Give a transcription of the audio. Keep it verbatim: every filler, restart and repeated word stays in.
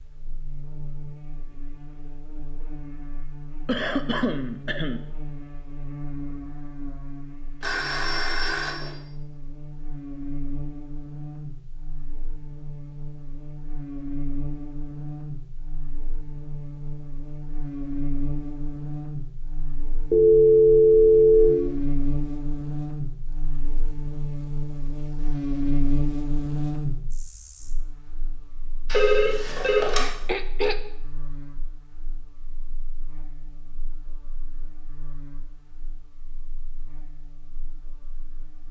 (no speech)